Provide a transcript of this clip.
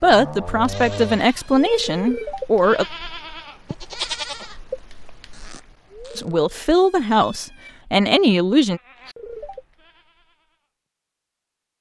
But the prospect of an explanation, or a will fill the house, and any illusion